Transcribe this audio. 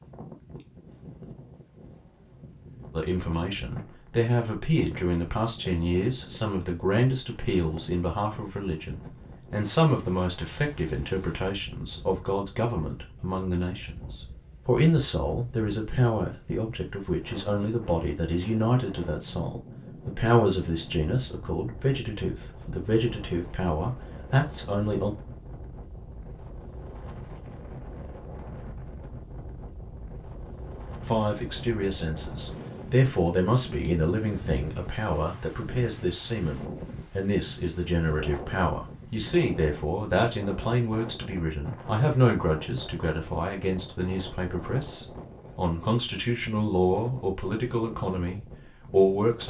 Information, there have appeared during the past 10 years some of the grandest appeals in behalf of religion and some of the most effective interpretations of God's government among the nations. For in the soul there is a power, the object of which is only the body that is united to that soul. The powers of this genus are called vegetative, for the vegetative power acts only on five exterior senses. Therefore there must be in the living thing a power that prepares this semen, and this is the generative power. You see, therefore, that in the plain words to be written, I have no grudges to gratify against the newspaper press on constitutional law or political economy or works